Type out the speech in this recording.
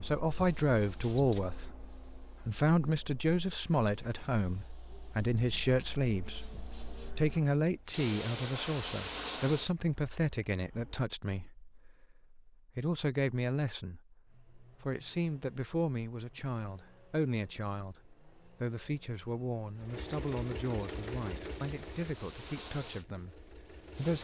So off I drove to Walworth, and found Mr. Joseph Smollett at home, and in his shirt sleeves, taking a late tea out of a saucer. There was something pathetic in it that touched me. It also gave me a lesson, for it seemed that before me was a child, only a child, though the features were worn and the stubble on the jaws was white. I find it difficult to keep touch of them, and as